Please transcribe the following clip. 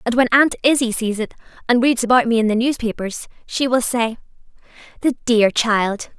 and when Aunt Izzy sees it and reads about me in the newspapers, she will say, "The dear child,